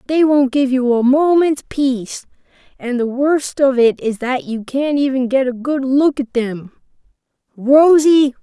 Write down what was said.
They won't give you a moment's peace. And the worst of it is that you can't even get a good look at them. Rosie,